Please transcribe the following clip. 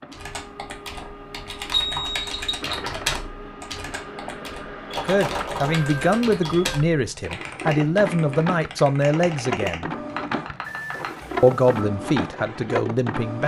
Good. Having begun with the group nearest him, had 11 of the knights on their legs again. 4 goblin feet had to go limping back.